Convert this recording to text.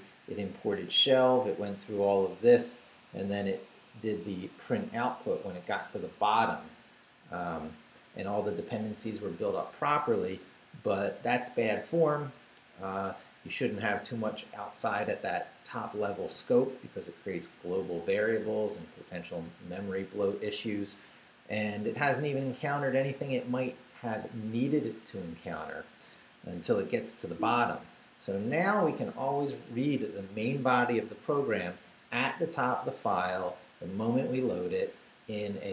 it imported shelve, it went through all of this, and then it did the print output when it got to the bottom. And all the dependencies were built up properly, but that's bad form. You shouldn't have too much outside at that top level scope because it creates global variables and potential memory bloat issues. And it hasn't even encountered anything it might have needed it to encounter until it gets to the bottom. So now we can always read the main body of the program at the top of the file the moment we load it in a